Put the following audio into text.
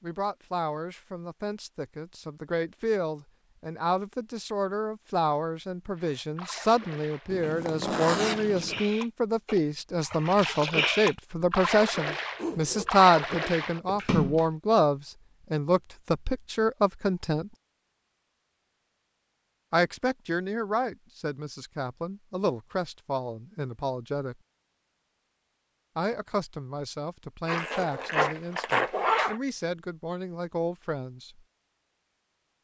We brought flowers from the fenced thickets of the great field, and out of the disorder of flowers and provisions suddenly appeared as orderly a scheme for the feast as the marshal had shaped for the procession. Mrs. Todd had taken off her warm gloves and looked the picture of content. "I expect you're near right," said Mrs. Caplin, a little crestfallen and apologetic. I accustomed myself to plain facts on the instant, and we said good morning like old friends.